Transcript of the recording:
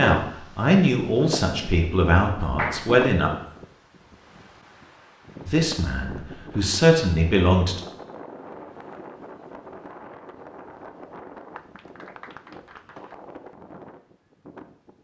Now, I knew all such people of our parts well enough. This man, who certainly belonged